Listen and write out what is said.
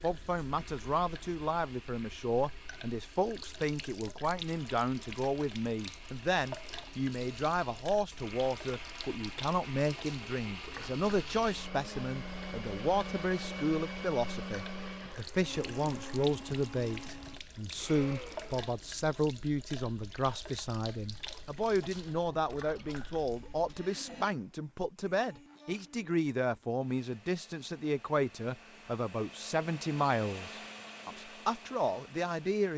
Bob found matters rather too lively for him ashore, and his folks think it will quieten him down to go with me. And then you may drive a horse to water, but you cannot make him drink. It's another choice specimen of the Waterbury school of philosophy." The fish at once rose to the bait, and soon Bob had several beauties on the grass beside him. A boy who didn't know that without being told ought to be spanked and put to bed. Each degree, therefore, means a distance at the equator of about 70 miles. After all, the idea